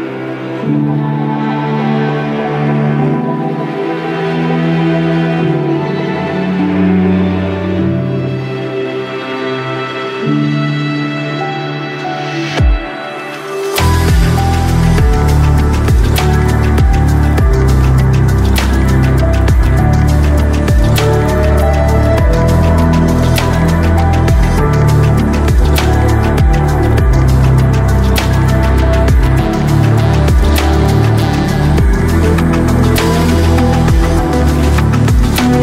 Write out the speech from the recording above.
(no speech)